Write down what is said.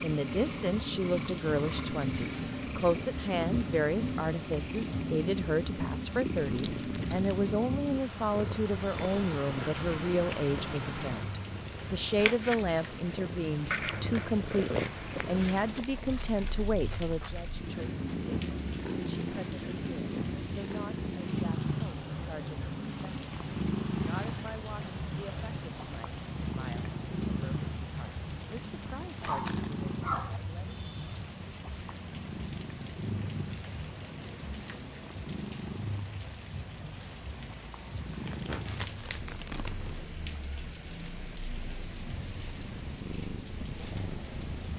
In the distance she looked a girlish 20. Close at hand, various artifices aided her to pass for 30, and it was only in the solitude of her own room that her real age was apparent. The shade of the lamp intervened too completely, and he had to be content to wait till the judge chose to speak. She presently did, though not in the exact tones the sergeant had expected. "Not if my watch is to be effective tonight," he smiled, and rose to depart. This surprised Sergeant Peter.